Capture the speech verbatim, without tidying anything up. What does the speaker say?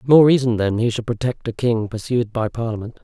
More reason, then, he should protect a king pursued by Parliament.